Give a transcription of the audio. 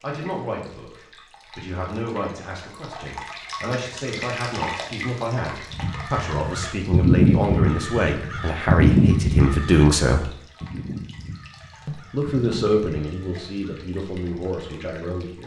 I did not write the book, but you have no right to ask a question. And I should say that I have not, even if I had. Pascherov was speaking of Lady Ongar in this way, and Harry hated him for doing so. Look through this opening and you will see the beautiful new horse which I rode here.